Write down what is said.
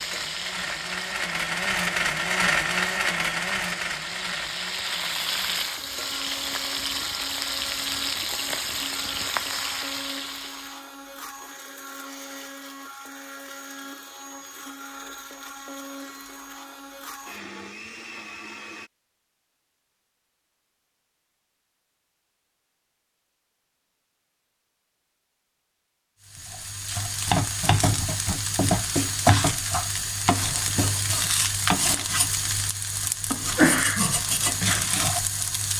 (no speech)